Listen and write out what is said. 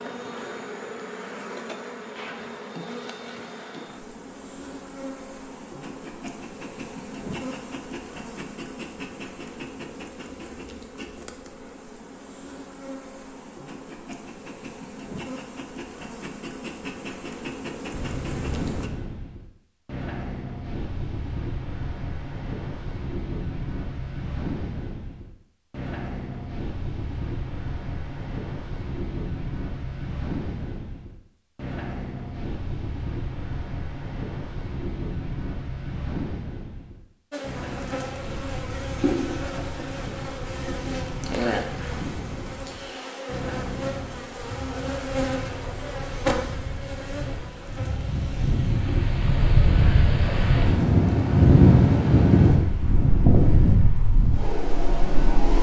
Alright.